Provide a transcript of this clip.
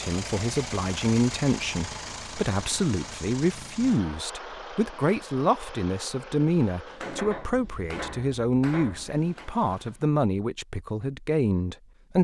him for his obliging intention, but absolutely refused, with great loftiness of demeanour, to appropriate to his own use any part of the money which Pickle had gained,